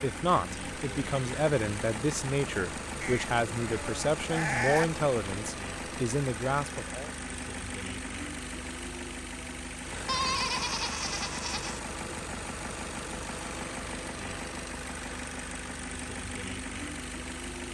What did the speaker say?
If not, it becomes evident that this nature, which has neither perception nor intelligence, is in the grasp of all.